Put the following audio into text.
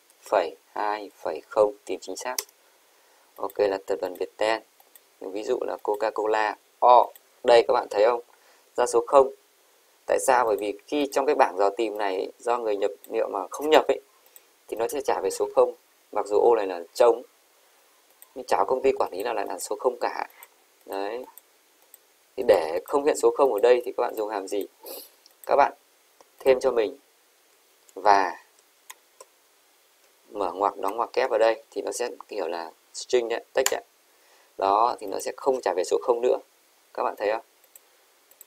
0,2,0 tìm chính xác. Ok, là tập đoàn Viettel. Ví dụ là Coca-Cola. Đây các bạn thấy không? Ra số 0. Tại sao? Bởi vì khi trong cái bảng dò tìm này, do người nhập liệu mà không nhập ấy, thì nó sẽ trả về số 0. Mặc dù ô này là trống, nhưng chả có công ty quản lý nào lại là số 0 cả. Đấy. Thì để không hiện số 0 ở đây thì các bạn dùng hàm gì? Các bạn thêm cho mình và mở ngoặc đóng ngoặc kép vào đây thì nó sẽ kiểu là string đấy, text đấy. Đó, thì nó sẽ không trả về số 0 nữa. Các bạn thấy không?